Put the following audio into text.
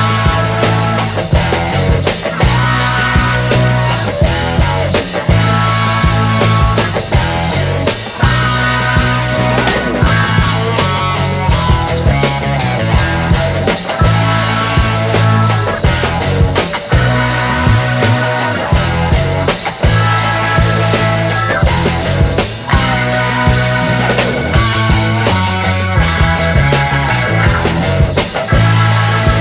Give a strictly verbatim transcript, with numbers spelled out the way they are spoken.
(no speech)